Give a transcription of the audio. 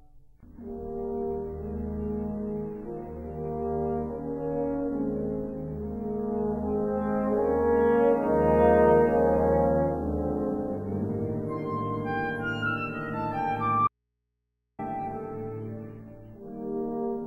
(no speech)